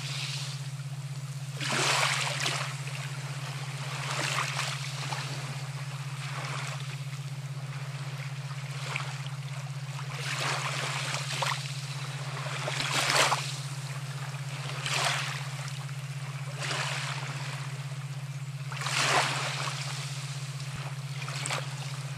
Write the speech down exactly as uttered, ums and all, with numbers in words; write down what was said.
(no speech)